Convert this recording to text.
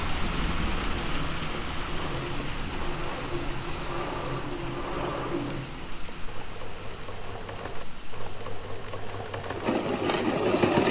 (no speech)